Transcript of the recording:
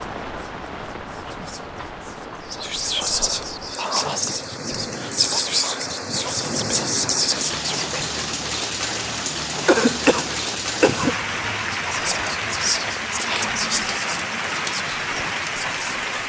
(no speech)